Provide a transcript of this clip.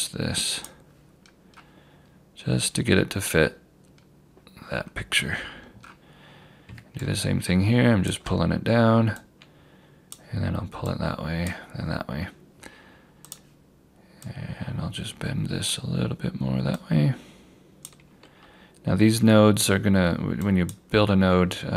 this just to get it to fit that picture. Do the same thing here. I'm just pulling it down, and then I'll pull it that way and that way. And I'll just bend this a little bit more that way. Now these nodes are gonna, when you build a node,